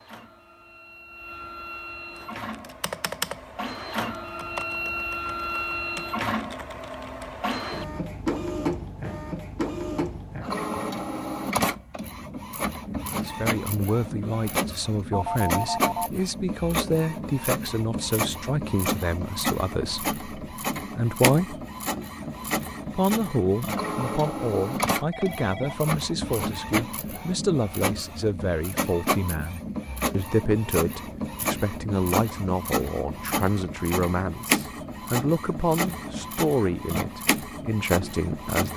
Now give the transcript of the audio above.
Very unworthy like to some of your friends is because their defects are not so striking to them as to others. And why? Upon the whole, and upon all I could gather from Mrs. Fortescue, Mr. Lovelace is a very faulty man. You dip into it, expecting a light novel or transitory romance, and look upon story in it, interesting as